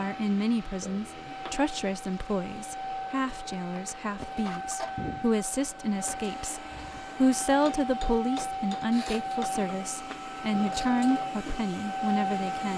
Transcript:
are, in many prisons, treacherous employees, half jailers, half thieves, who assist in escapes, who sell to the police an unfaithful service, and who turn a penny whenever they can.